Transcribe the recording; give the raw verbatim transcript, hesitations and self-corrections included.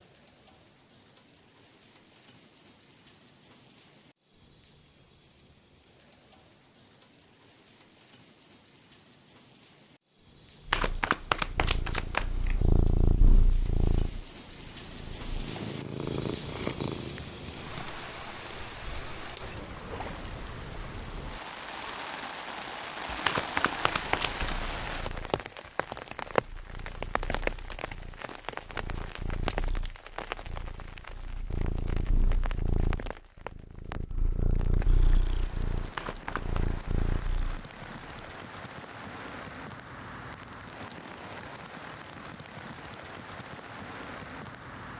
(no speech)